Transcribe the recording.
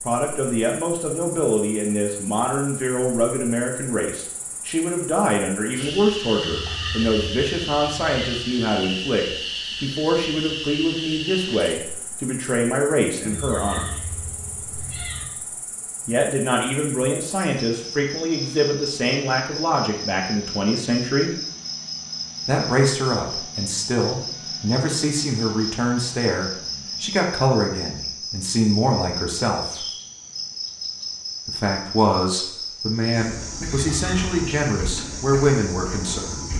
product of the utmost of nobility in this modern, virile, rugged American race, she would have died under even worse torture than those vicious Han scientists knew how to inflict, before she would have pleaded with me this way to betray my race and her honor. Yet did not even brilliant scientists frequently exhibit the same lack of logic back in the 20th century? That braced her up, and still, never ceasing her return stare, she got color again and seemed more like herself. The fact was, the man was essentially generous where women were concerned.